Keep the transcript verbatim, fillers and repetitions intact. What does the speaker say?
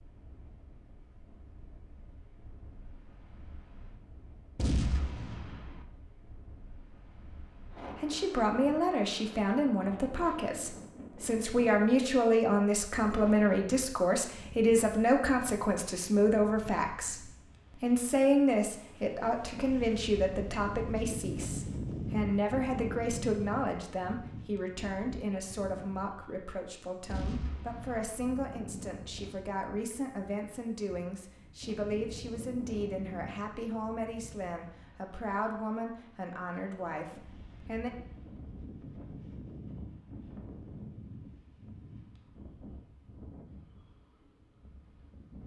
And she brought me a letter she found in one of the pockets. Since we are mutually on this complimentary discourse, it is of no consequence to smooth over facts. In saying this, it ought to convince you that the topic may cease. And never had the grace to acknowledge them, he returned in a sort of mock reproachful tone. But for a single instant she forgot recent events and doings. She believed she was indeed in her happy home at East Lynne, a proud woman, an honored wife. And then